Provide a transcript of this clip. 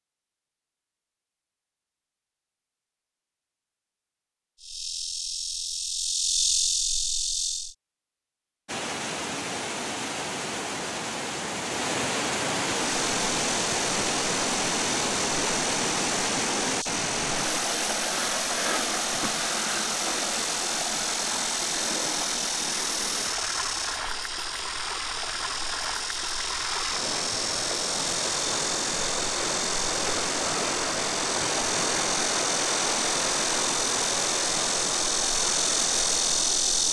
(no speech)